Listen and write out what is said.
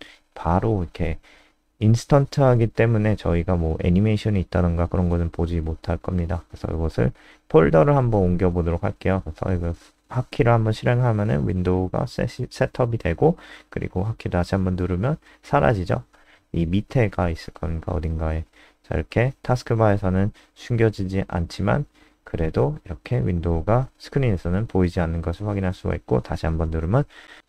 바로 이렇게 인스턴트하기 때문에 저희가 뭐 애니메이션이 있다던가 그런 거는 보지 못할 겁니다. 그래서 이것을 폴더를 한번 옮겨 보도록 할게요. 그래서 이거 하키를 한번 실행하면은 윈도우가 셋업이 되고, 그리고 하키 다시 한번 누르면 사라지죠. 이 밑에가 있을 거니까 어딘가에. 자, 이렇게 타스크바에서는 숨겨지지 않지만 그래도 이렇게 윈도우가 스크린에서는 보이지 않는 것을 확인할 수가 있고, 다시 한번 누르면